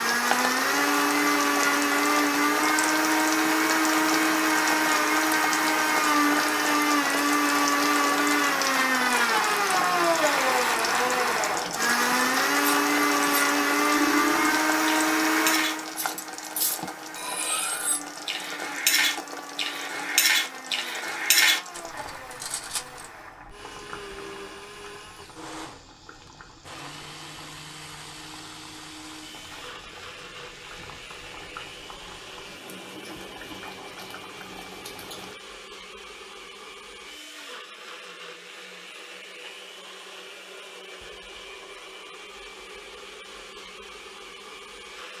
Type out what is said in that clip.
(no speech)